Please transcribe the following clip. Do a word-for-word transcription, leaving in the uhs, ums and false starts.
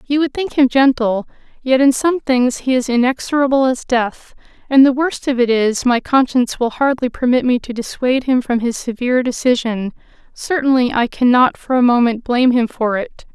You would think him gentle, yet in some things he is inexorable as death, and the worst of it is, my conscience will hardly permit me to dissuade him from his severe decision. Certainly I cannot for a moment blame him for it.